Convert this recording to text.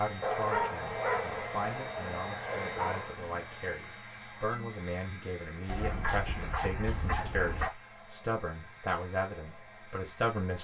Proud and staunch man, with the fineness and non-squint eyes that were like Carrie's. Byrne was a man who gave an immediate impression of bigness and security. Stubborn, that was evident, but his stubbornness